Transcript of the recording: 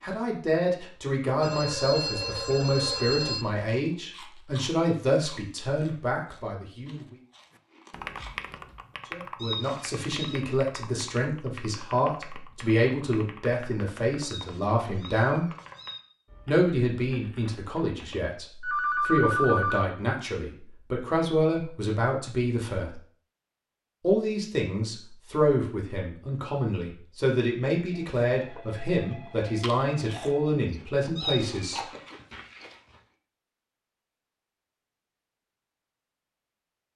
Had I dared to regard myself as the foremost spirit of my age, and should I thus be turned back by the human weak who had not sufficiently collected the strength of his heart to be able to look death in the face and to laugh him down? Nobody had been into the college as yet. 3 or 4 had died naturally, but Crasweller was about to be the first. All these things throve with him uncommonly, so that it may be declared of him that his lines had fallen in pleasant places.